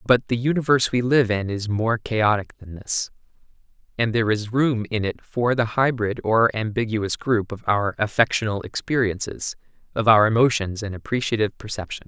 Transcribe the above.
But the universe we live in is more chaotic than this, and there is room in it for the hybrid or ambiguous group of our affectional experiences, of our emotions and appreciative perception.